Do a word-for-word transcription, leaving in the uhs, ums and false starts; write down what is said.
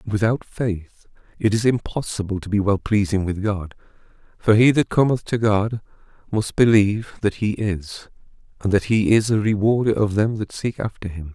Without faith it is impossible to be well-pleasing with God. For he that cometh to God must believe that he is, and that he is a rewarder of them that seek after him.